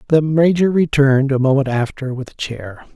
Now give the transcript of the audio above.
The Major returned a moment after with a chair.